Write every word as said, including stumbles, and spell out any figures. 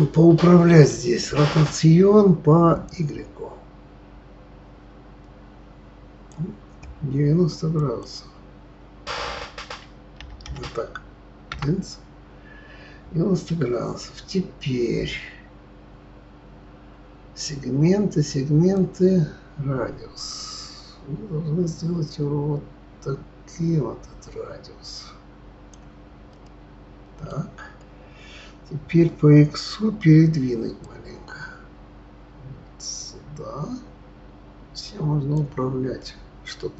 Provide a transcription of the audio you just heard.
поуправлять здесь. Ротацион по Y. девяносто градусов. Вот так. девяносто градусов. Теперь сегменты, сегменты, радиус. Мы должны сделать вот такие вот этот радиус. Так. Теперь по X передвинуть маленько. Вот сюда. Все можно управлять. Что